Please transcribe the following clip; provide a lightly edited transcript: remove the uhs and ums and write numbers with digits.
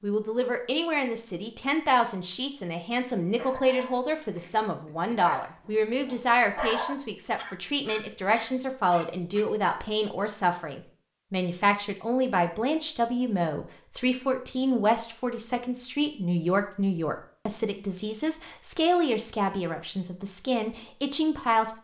We will deliver anywhere in the city 10,000 sheets and a handsome nickel-plated holder for the sum of $1. We remove desire of patients we accept for treatment if directions are followed and do it without pain or suffering. Manufactured only by Blanche W. Moe, 314 West 42nd Street, New York, New York. Acidic diseases, scaly or scabby eruptions of the skin, itching piles,